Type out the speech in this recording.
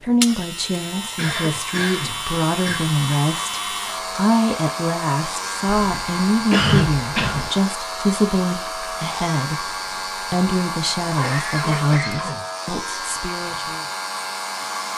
Turning by chance into a street broader than the rest, I at last saw a moving figure just visible ahead under the shadows of the houses. Spiritual.